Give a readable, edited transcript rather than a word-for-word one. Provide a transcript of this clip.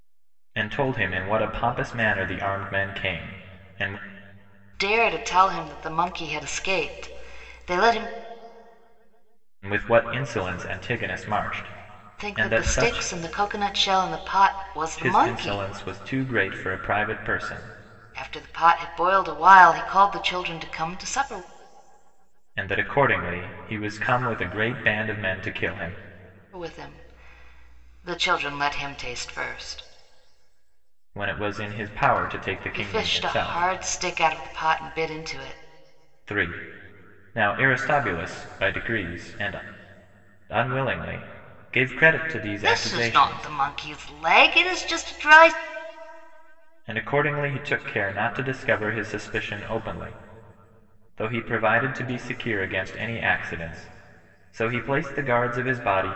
and told him in what a pompous manner the armed men came, and dared to tell him that the monkey had escaped. They let him with what insolence Antigonus marched, think and that the sticks and the coconut shell in the pot was the monkey. His insolence was too great for a private person. After the pot had boiled a while, he called the children to come to supper, and that accordingly he was come with a great band of men to kill him. With him, the children let him taste first. When it was in his power to take the kingdom himself. He fished a hard stick out of the pot and bit into it. 3. Now Aristobulus, by degrees, and unwillingly, gave credit to these accusations. This is not the monkey's leg, it is just a dry... And accordingly he took care not to discover his suspicion openly, though he provided to be secure against any accidents. So he placed the guards of his body